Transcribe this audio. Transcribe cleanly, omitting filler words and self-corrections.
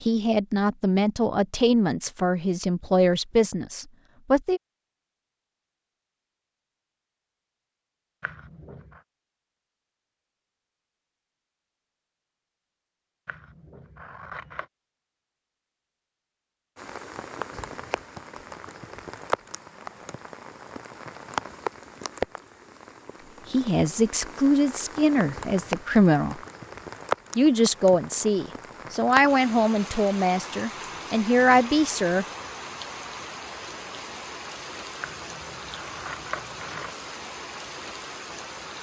he had not the mental attainments for his employer's business, but they He has excluded Skinner as the criminal. You just go and see. So I went home and told Master, and here I be, sir.